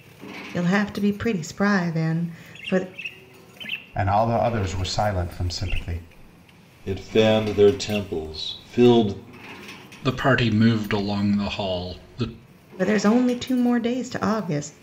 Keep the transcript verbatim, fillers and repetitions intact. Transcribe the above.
You'll have to be pretty spry then, for... Th and all the others were silent from sympathy. It fanned their temples, filled... The party moved along the hall. The... But there's only two more days to August.